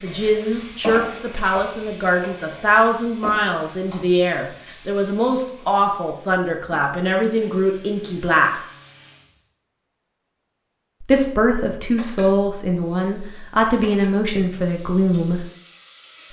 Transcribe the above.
The Djinns jerked the palace and the gardens 1,000 miles into the air. There was a most awful thunderclap, and everything grew inky black. This birth of two souls in one ought to be an emotion for the gloom.